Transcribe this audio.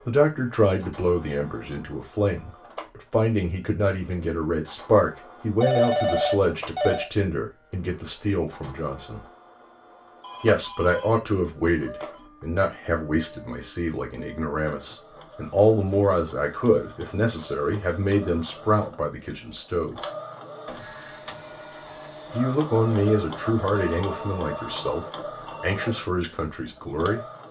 The doctor tried to blow the embers into a flame, but finding he could not even get a red spark, he went out to the sledge to fetch tinder and get the steel from Johnson. Yes, but I ought to have waited, and not have wasted my seed like an ignoramus, and all the more as I could, if necessary, have made them sprout by the kitchen stove. Do you look on me as a true-hearted Englishman like yourself, anxious for his country's glory?